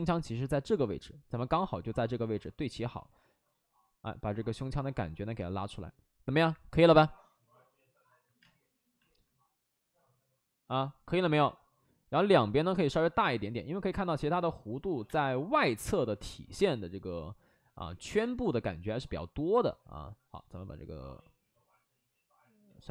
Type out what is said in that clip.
胸腔其实在这个位置，咱们刚好就在这个位置对齐好，哎，把这个胸腔的感觉呢给它拉出来，怎么样？可以了吧？啊，可以了没有？然后两边呢可以稍微大一点点，因为可以看到其实它的弧度在外侧的体现的这个圈部的感觉还是比较多的啊。好，咱们把这个。